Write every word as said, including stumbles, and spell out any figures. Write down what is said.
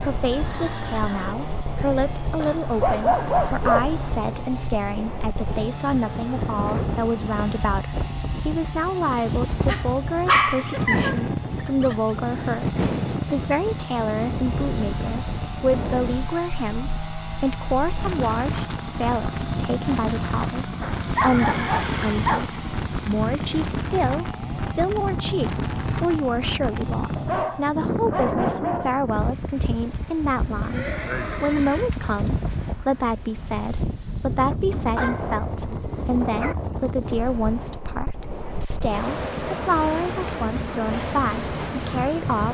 Her face was pale now, her lips a little open, her eyes set and staring as if they saw nothing of all that was round about her. He was now liable to the vulgarest persecution from the vulgar herd. His very tailor and bootmaker would beleaguer him, and coarse unwashed bailiffs taken by the collar, undone, undone. More cheek still, still more cheek, or you are surely lost. Now the whole business of farewell is contained in that line. When the moment comes, let that be said, let that be said and felt, and then let the dear ones depart. Stale, the flower is at once thrown aside, and carried off